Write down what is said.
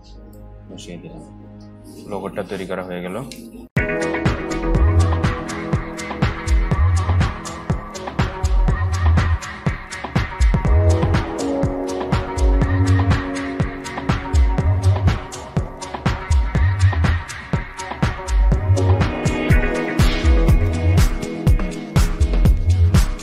বসিয়ে দিলাম। লোগোটা তৈরি করা হয়ে গেল।